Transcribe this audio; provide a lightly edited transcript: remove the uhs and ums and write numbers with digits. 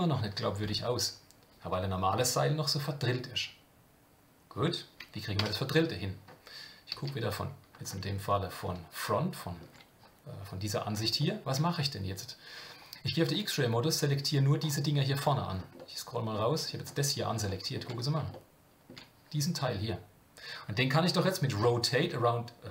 noch nicht glaubwürdig aus, weil ein normales Seil noch so verdrillt ist. Gut, wie kriegen wir das Verdrillte hin? Ich gucke wieder jetzt in dem Falle von Front, von dieser Ansicht hier. Was mache ich denn jetzt? Ich gehe auf den X-Ray-Modus, selektiere nur diese Dinger hier vorne an. Ich scroll mal raus, ich habe jetzt das hier anselektiert, gucken Sie mal. Diesen Teil hier. Und den kann ich doch jetzt mit Rotate